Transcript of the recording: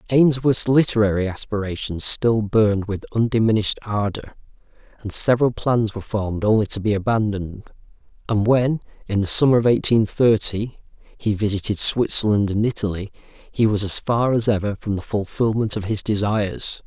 Ainsworth's literary aspirations still burned with undiminished ardour, and several plans were formed only to be abandoned. And when, in the summer of 1830, he visited Switzerland and Italy, he was as far as ever from the fulfilment of his desires.